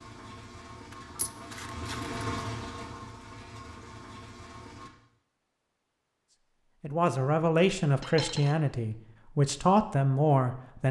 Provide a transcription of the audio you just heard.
It was a revelation of Christianity, which taught them more